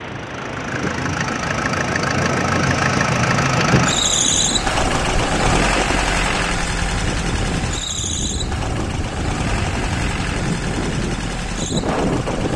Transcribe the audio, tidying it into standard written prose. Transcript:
(no speech)